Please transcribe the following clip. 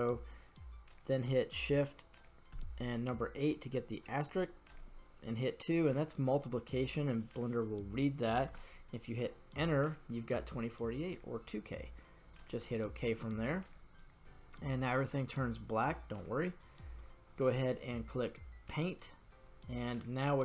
then hit Shift and number 8 to get the asterisk, and hit 2, and that's multiplication, and Blender will read that. If you hit enter, you've got 2048 or 2K. Just hit OK from there, and now everything turns black. Don't worry. Go ahead and click paint, and now